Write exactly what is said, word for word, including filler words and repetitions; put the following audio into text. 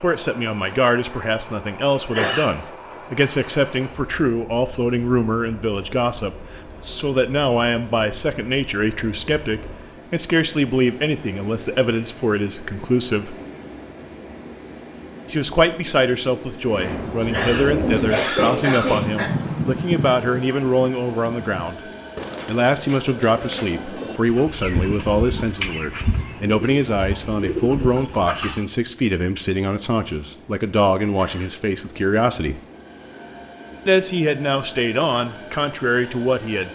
for it set me on my guard as perhaps nothing else would have done, against accepting for true all floating rumor and village gossip, so that now I am by second nature a true skeptic, and scarcely believe anything unless the evidence for it is conclusive. She was quite beside herself with joy, running hither and thither, bouncing up on him, looking about her, and even rolling over on the ground. At last he must have dropped asleep, for he woke suddenly with all his senses alert, and opening his eyes found a full-grown fox within six feet of him sitting on its haunches, like a dog, and watching his face with curiosity. As he had now stayed on, contrary to what he had